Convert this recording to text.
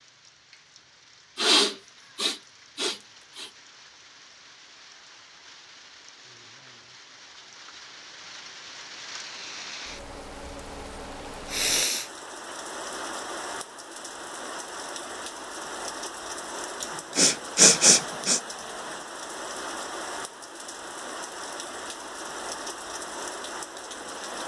(no speech)